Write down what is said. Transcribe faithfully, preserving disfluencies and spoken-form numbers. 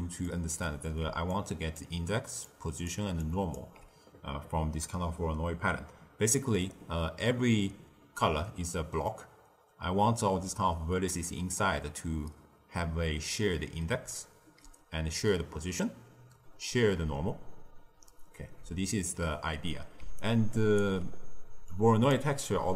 to understand that uh, I want to get the index, position, and the normal uh, from this kind of Voronoi pattern. Basically, uh, every color is a block. I want all these kind of vertices inside to have a shared index and shared position, shared normal. Okay, so this is the idea. And the uh, Voronoi texture